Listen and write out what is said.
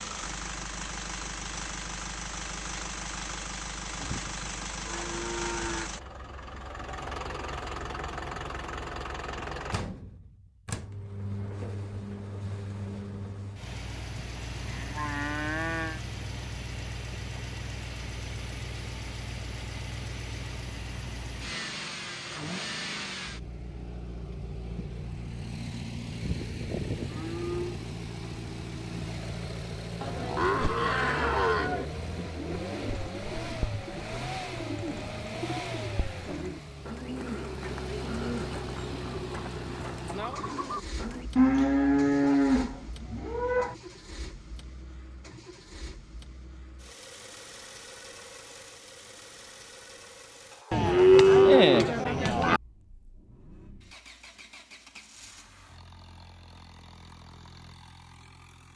(no speech)